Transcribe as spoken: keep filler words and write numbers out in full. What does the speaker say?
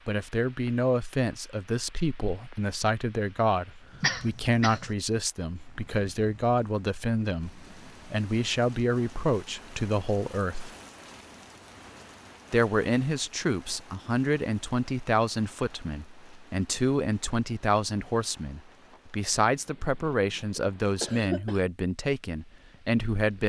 But if there be no offense of this people in the sight of their God, we cannot resist them, because their God will defend them, and we shall be a reproach to the whole earth. There were in his troops a hundred and twenty thousand footmen, and two and twenty thousand horsemen, besides the preparations of those men who had been taken, and who had been